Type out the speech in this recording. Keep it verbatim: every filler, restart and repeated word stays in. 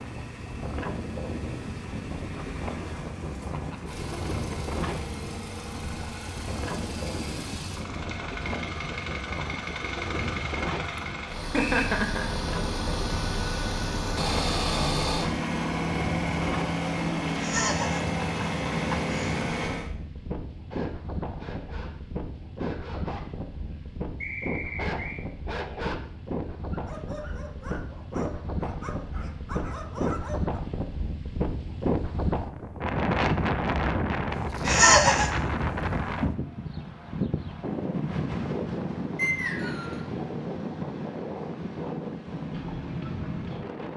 (no speech)